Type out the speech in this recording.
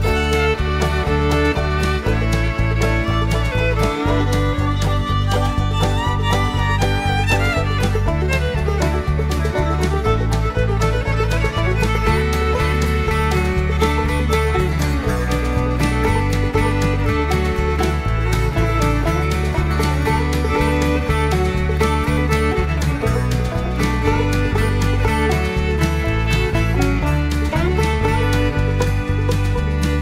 (no speech)